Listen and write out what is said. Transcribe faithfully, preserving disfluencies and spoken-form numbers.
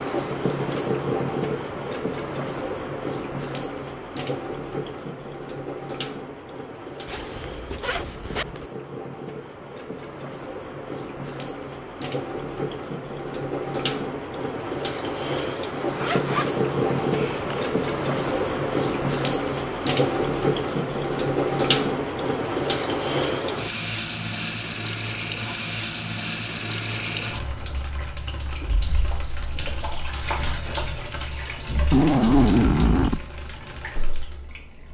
Mm-hmm.